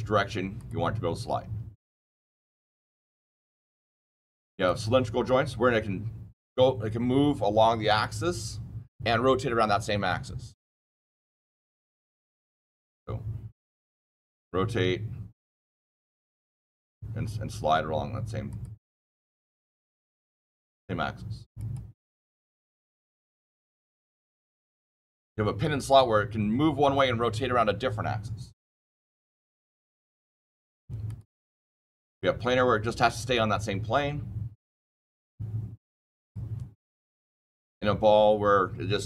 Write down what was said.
direction you want it to be able to slide. You have cylindrical joints where it can move along the axis and rotate around that same axis. So rotate and slide along that same axis. You have a pin and slot where it can move one way and rotate around a different axis. We have planar where it just has to stay on that same plane. In a ball where it just